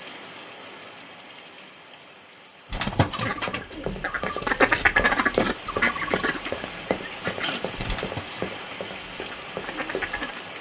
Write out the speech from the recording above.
(no speech)